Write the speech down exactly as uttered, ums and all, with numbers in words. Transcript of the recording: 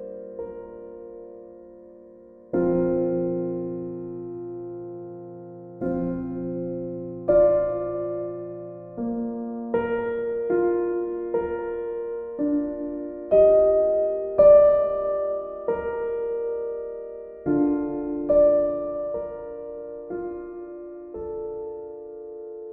(no speech)